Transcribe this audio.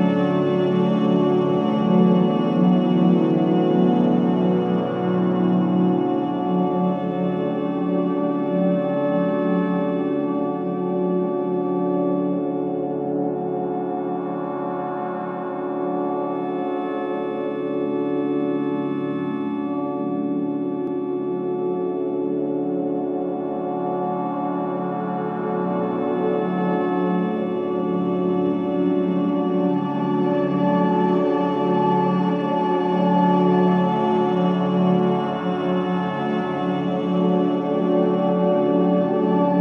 (no speech)